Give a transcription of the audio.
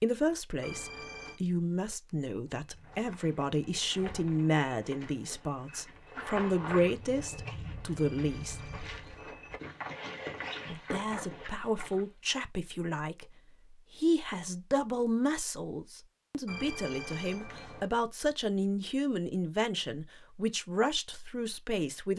In the first place, you must know that everybody is shooting mad in these parts, from the greatest to the least. But there's a powerful chap, if you like. He has double muscles. Bitterly to him about such an inhuman invention which rushed through space with